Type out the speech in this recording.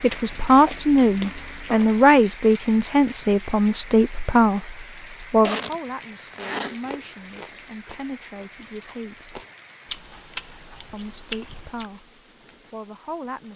It was past noon, and the rays beat intensely upon the steep path, while the whole atmosphere was motionless and penetrated with heat.